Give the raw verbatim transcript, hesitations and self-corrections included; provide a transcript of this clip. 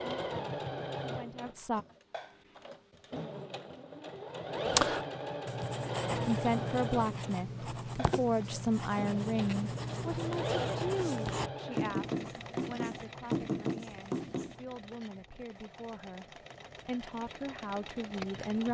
Went outside and sent for a blacksmith to forge some iron rings. What am I to do? She asked, when after clapping her hands, the old woman appeared before her and taught her how to read and write.